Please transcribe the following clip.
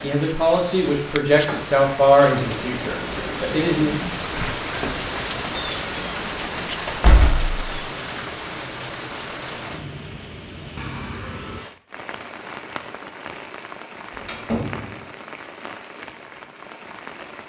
He has a policy which projects itself far into the future. It isn't.